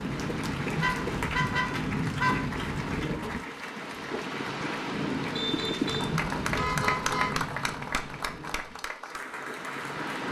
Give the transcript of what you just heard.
(no speech)